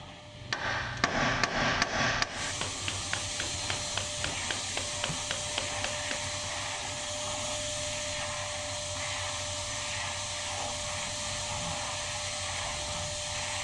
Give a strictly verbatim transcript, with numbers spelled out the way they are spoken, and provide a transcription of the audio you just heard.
(no speech)